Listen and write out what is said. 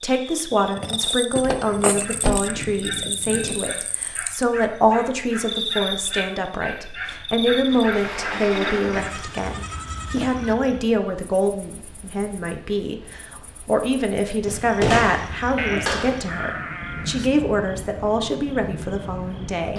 Take this water and sprinkle it on one of the fallen trees and say to it, "So let all the trees of the forest stand upright," and in a moment they will be erect again. He had no idea where the golden hen might be, or even if he discovered that, how he was to get to her. She gave orders that all should be ready for the following day.